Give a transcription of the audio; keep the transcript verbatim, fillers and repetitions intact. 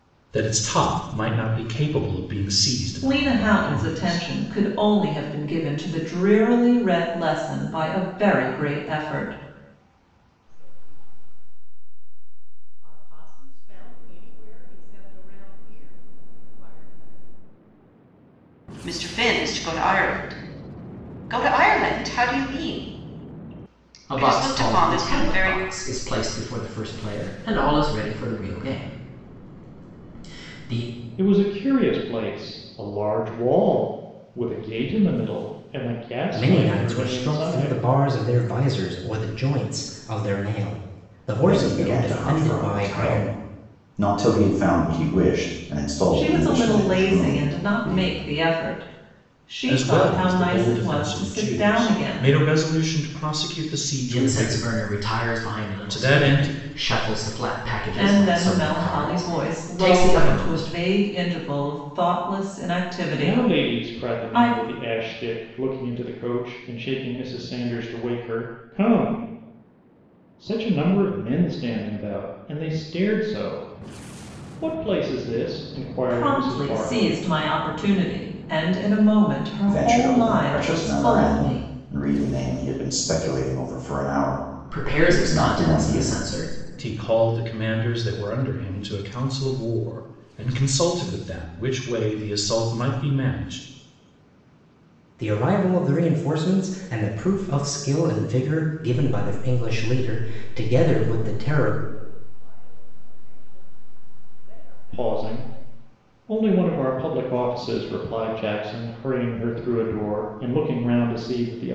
that its top might not be capable of being seized. Lena Houghton's attention could only have been given to the drearily read lesson by a very great effort. Are possums found anywhere except around here? Mister Finn is to go to Ireland. Go to Ireland? How do you mean? A box called the talent very... box is placed before the first player, and all is ready for the real game. The... It was a curious place, a large wall, with a gate in the middle, and a gas... Many knights were struck through the bars of their visors or the joints of their mail. The horses began to hunt by iron. Not till he had found what he wished and installed... She was a little lazy and did not make the effort. She as thought well how nice it was to sit Jews, down again. Made a resolution to prosecute the siege. The incense burner retires behind him. To that end, shuffles the flat packages. And then the melancholy voice takes the into a vague interval of thoughtless inactivity. Now, ladies, cried the man with the ash stick, looking into the coach and shaking Missus Sanders to wake her. Come. Such a number of men standing about, and they stared so. What place is this? Inquired Promptly Missus seized my opportunity. And in a moment, her whole mind was full of me. And read the name he had been speculating over for an hour. Prepares his countenance to be censored. He called the commanders that were under him to a council of war, and consulted with them which way the assault might be managed. The arrival of the reinforcements and the proof of skill and vigor given by the English leader, together with the terror. Pausing. Only one of our public offices, replied Jackson, hurrying her through a door and looking round to see that the